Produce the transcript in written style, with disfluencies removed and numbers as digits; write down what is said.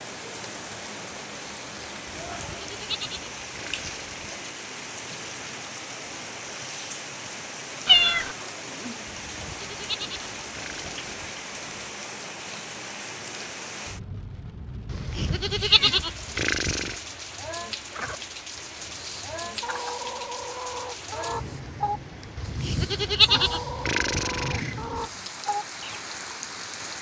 (no speech)